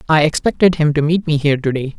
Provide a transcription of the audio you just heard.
I expected him to meet me here today.